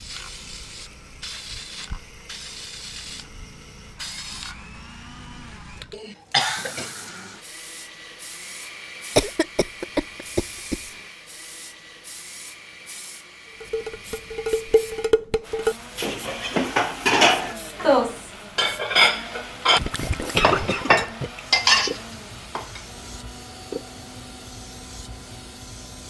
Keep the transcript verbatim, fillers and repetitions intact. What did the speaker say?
(no speech)